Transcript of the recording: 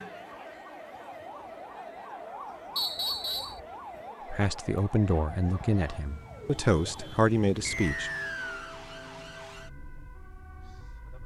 Past the open door and look in at him. A toast, Hardy made a speech.